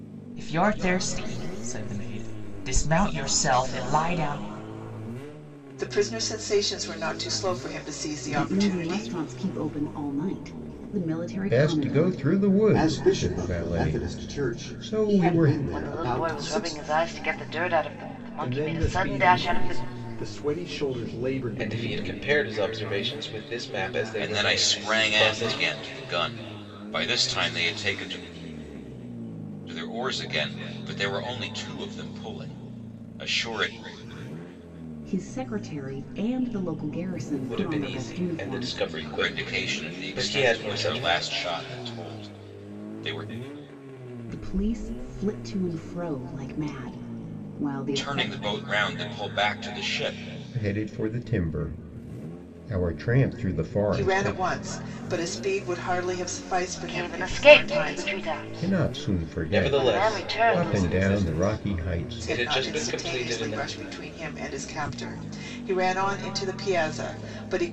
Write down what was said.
"If you're thirsty," said the maid, "dismount yourself and lie down." The prisoner's sensations were not too slow for him to seize the opportunity. Restaurants keep open all night. The military best to go through the woods, as bishop of the Methodist Church. So we were in there. The little boy was rubbing his eyes to get the dirt out of them. The monkey made a sudden dash out of his... The sweaty shoulders labored. And if he had compared his observations with this map as they... And then I sprang aft again to the gun. By this time they had taken to their oars again, but there were only 2 of them pulling. Assuredly. His secretary and the local garrison would have been easy, and the discovery quick indication of the extent of their last shot had told. They were... The police flit to and fro like mad, while the... Turning the boat round and pulled back to the ship. Headed for the timber. Our tramp through the forest. He ran at once, but his speed would hardly have sufficed for him. An escape during the treetops. Cannot soon forget. Nevertheless, up and down the rocky heights. It had just been completed and rushed between him and his captor. He ran on into the piazza, but he